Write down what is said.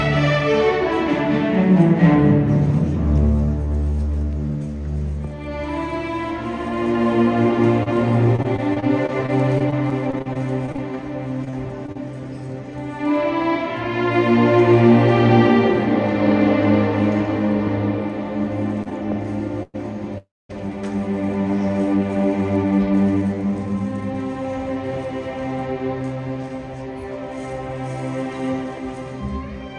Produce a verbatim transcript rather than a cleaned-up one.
(no speech)